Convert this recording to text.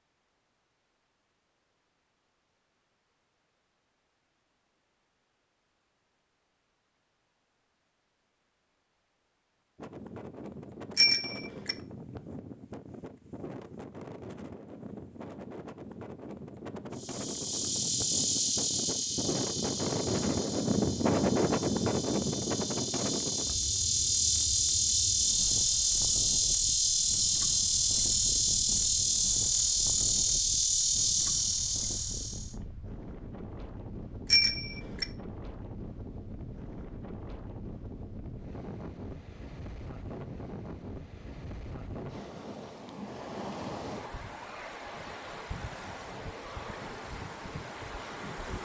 (no speech)